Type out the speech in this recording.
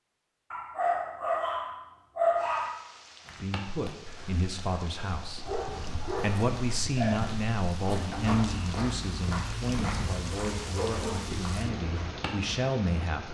being put in his Father's house. And what we see not now of all the ends and uses and employments of our Lord glorified humanity, we shall mayhap